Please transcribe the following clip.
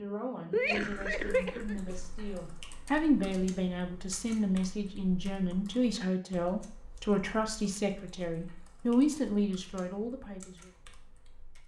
Rowan interested in putting the Bastille. Having barely been able to send a message in German to his hotel to a trusty secretary, who instantly destroyed all the papers.